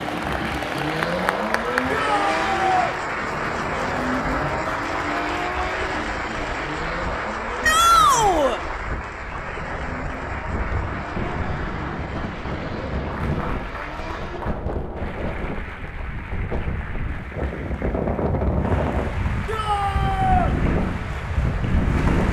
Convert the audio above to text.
(no speech)